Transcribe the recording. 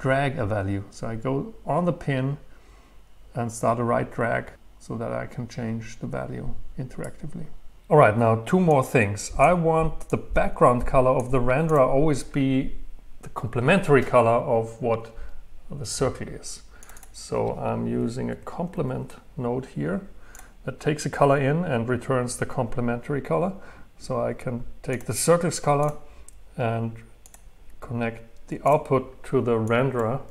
drag a value. So I go on the pin and start a right drag so that I can change the value interactively. All right, now 2 more things. I want the background color of the renderer always be the complementary color of what the circle is. So I'm using a complement node here that takes a color in and returns the complementary color. So I can take the circle's color and connect the output to the renderer